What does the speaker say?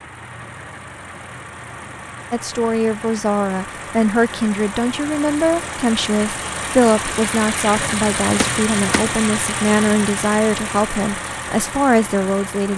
That story of Rosara and her kindred, don't you remember? Temptuous, Philip was not softened by God's freedom and openness of manner and desire to help him as far as their roads led